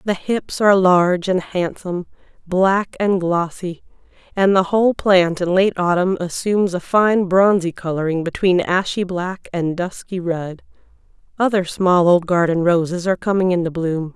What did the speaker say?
The hips are large and handsome, black and glossy, and the whole plant in late autumn assumes a fine bronzy coloring between ashy black and dusky red. Other small old garden roses are coming into bloom.